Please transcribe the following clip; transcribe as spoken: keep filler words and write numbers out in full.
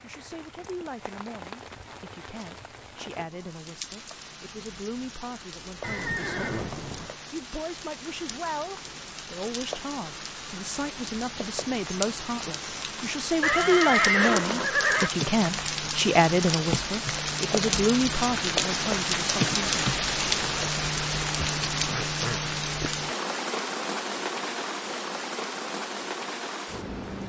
You shall say whatever you like in the morning, if you can," she added in a whisper. It was a gloomy party that went home to be sober. "You boys might wish as well." They all wished hard, for the sight was enough to dismay the most heartless. "You shall say whatever you like in the morning, if you can," she added in a whisper. It was a gloomy party that went home to the soft evening.